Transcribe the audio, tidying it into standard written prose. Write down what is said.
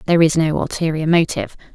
there is no ulterior motive.